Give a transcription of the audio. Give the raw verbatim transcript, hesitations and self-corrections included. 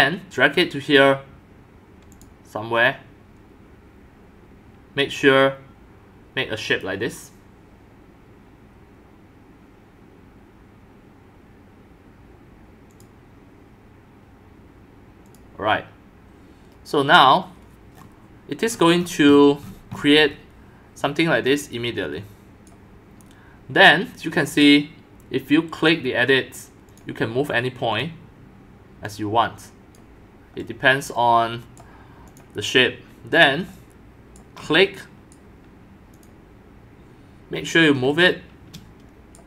and drag it to here somewhere. Make sure, make a shape like this. Alright, so now it is going to create something like this immediately. Then you can see if you click the edit, you can move any point as you want. It depends on the shape. Then click, make sure you move it